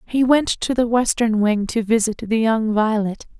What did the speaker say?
He went to the western wing to visit the young Violet,